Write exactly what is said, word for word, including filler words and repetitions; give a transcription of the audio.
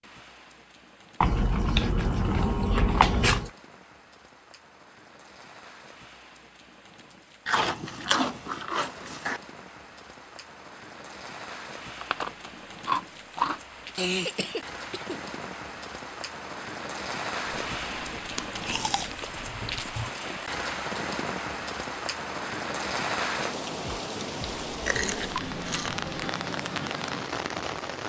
(no speech)